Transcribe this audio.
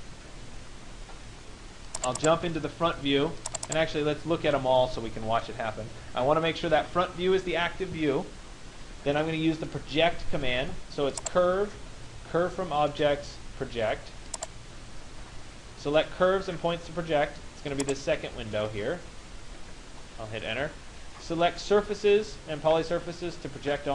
I'll jump into the front view, and actually let's look at them all so we can watch it happen. I want to make sure that front view is the active view. Then I'm going to use the project command. So it's curve from objects, project. Select curves and points to project. It's going to be the second window here. I'll hit enter. Select surfaces and polysurfaces to project on.